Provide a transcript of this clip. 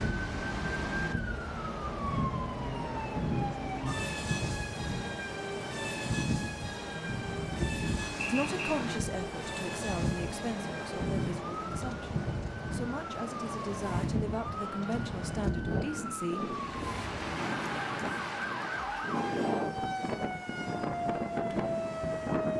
It's not a conscious effort to excel in the expenses or their visible consumption, so much as it is a desire to live up to the conventional standard of decency.